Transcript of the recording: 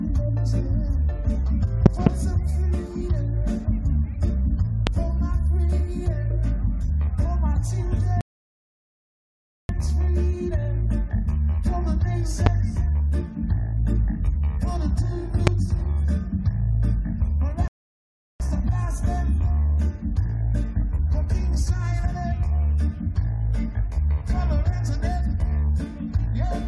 (no speech)